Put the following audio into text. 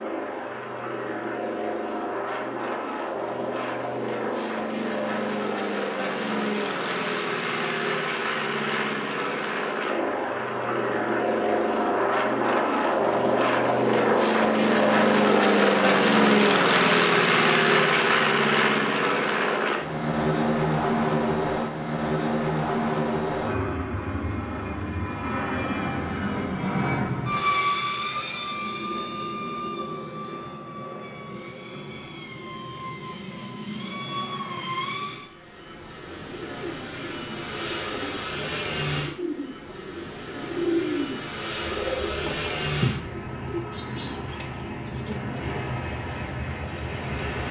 (no speech)